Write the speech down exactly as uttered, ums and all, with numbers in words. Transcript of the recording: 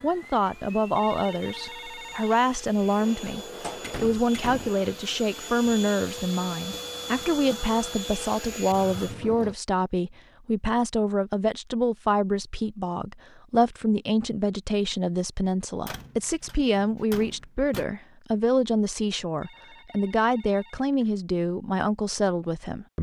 One thought, above all others, harassed and alarmed me. It was one calculated to shake firmer nerves than mine. After we had passed the basaltic wall of the fjord of Stapi, we passed over a vegetable fibrous peat bog, left from the ancient vegetation of this peninsula. At six p m we reached Burdur, a village on the seashore, and the guide there claiming his due, my uncle settled with him.